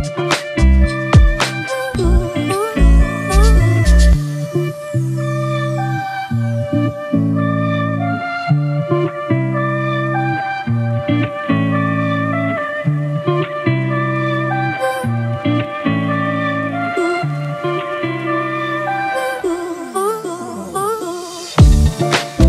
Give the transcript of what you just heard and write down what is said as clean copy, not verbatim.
(no speech)